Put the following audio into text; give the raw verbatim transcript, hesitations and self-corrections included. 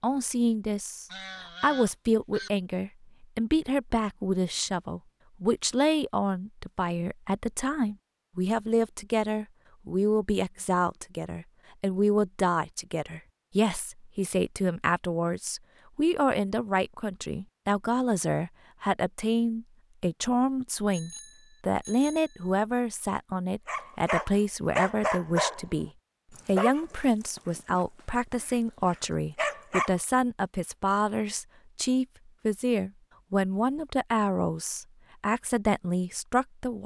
On seeing this, I was filled with anger and beat her back with a shovel, which lay on the fire at the time. We have lived together, we will be exiled together, and we will die together. Yes, he said to him afterwards, we are in the right country. Now Gulizar had obtained a charmed swing that landed whoever sat on it at the place wherever they wished to be. A young prince was out practicing archery with the son of his father's chief vizier, when one of the arrows accidentally struck the